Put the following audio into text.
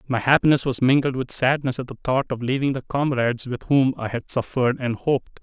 My happiness was mingled with sadness at the thought of leaving the comrades with whom I had suffered and hoped.